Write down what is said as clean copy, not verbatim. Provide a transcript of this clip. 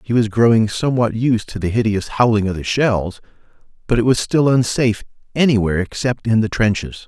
He was growing somewhat used to the hideous howling of the shells, but it was still unsafe anywhere except in the trenches.